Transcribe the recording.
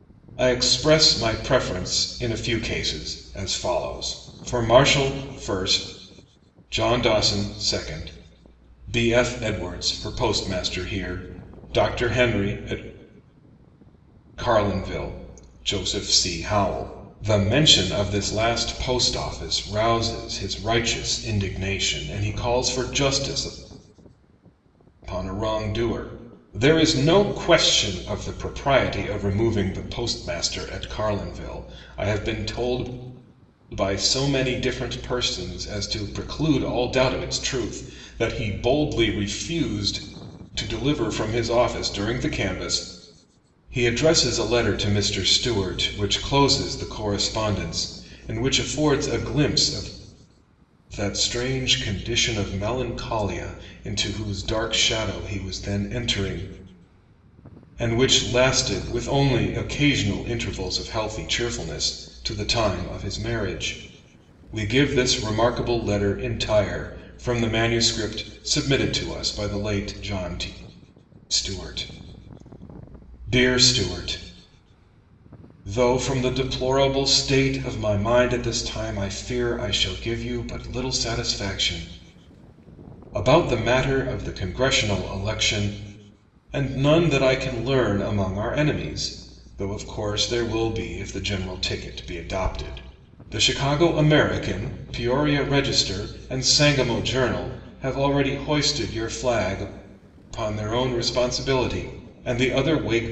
I express my preference in a few cases as follows: for Marshall, first; John Dawson, second; B.F. Edwards for postmaster here; Dr. Henry at Carlinville; Joseph C. Howell. The mention of this last post office rouses his righteous indignation, and he calls for justice upon a wrongdoer. There is no question of the propriety of removing the postmaster at Carlinville. I have been told by so many different persons as to preclude all doubt of its truth, that he boldly refused to deliver from his office during the canvass. He addresses a letter to Mr. Stewart, which closes the correspondence, and which affords a glimpse of that strange condition of melancholia into whose dark shadow he was then entering, and which lasted, with only occasional intervals of healthy cheerfulness, to the time of his marriage. We give this remarkable letter entire, from the manuscript submitted to us by the late John T. Stewart. Dear Stewart, though from the deplorable state of my mind at this time I fear I shall give you but little satisfaction, about the matter of the congressional election, and none that I can learn among our enemies, though of course there will be if the general ticket be adopted. The Chicago American, Peoria Register, and Sangamo Journal have already hoisted your flag upon their own responsibility, and the other Whig